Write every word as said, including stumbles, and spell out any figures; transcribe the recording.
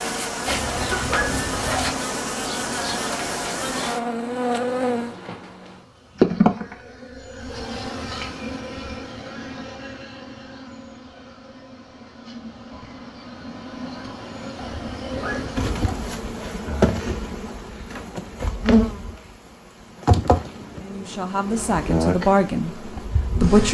Shall have the sack into the bargain. The butcher